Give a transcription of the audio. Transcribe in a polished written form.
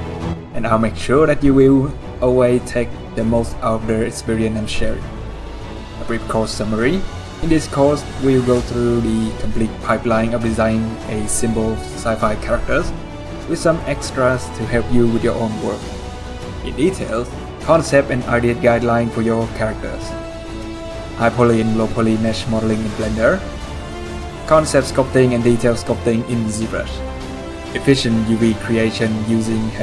And I'll make sure that you will always take the most out of the experience I'm sharing. A brief course summary. In this course, we'll go through the complete pipeline of designing a simple sci-fi characters with some extras to help you with your own work. In details, concept and idea guideline for your characters. High poly and low poly mesh modeling in Blender. Concept sculpting and detail sculpting in ZBrush. Efficient UV creation using